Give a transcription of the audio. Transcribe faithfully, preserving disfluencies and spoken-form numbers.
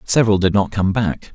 Several did not come back.